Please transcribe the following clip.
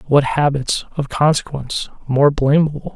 What habits of consequence more blamable?